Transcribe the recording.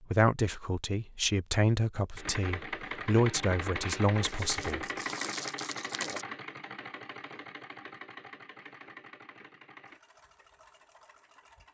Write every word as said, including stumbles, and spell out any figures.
Without difficulty she obtained her cup of tea, loitered over it as long as possible.